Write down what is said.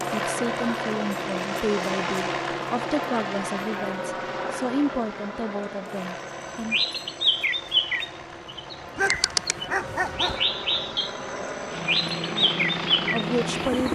that Satan fell on them day by day of the progress of events so important to both of them. Of which